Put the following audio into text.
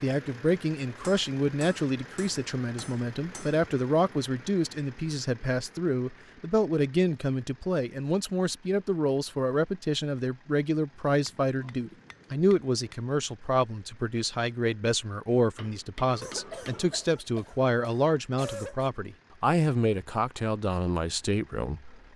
The act of breaking and crushing would naturally decrease the tremendous momentum, but after the rock was reduced and the pieces had passed through, the belt would again come into play, and once more speed up the rolls for a repetition of their regular prize-fighter duty. I knew it was a commercial problem to produce high-grade Bessemer ore from these deposits, and took steps to acquire a large amount of the property. I have made a cocktail down in my stateroom,